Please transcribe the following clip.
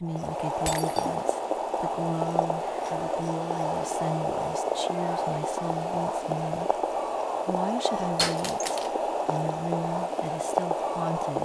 Music at the movies, the glow of the glorious sunrise cheers my soul once more. Why should I wait in a room that is still haunted